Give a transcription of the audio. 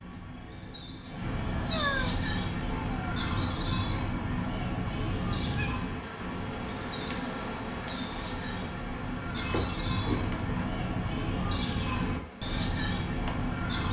(no speech)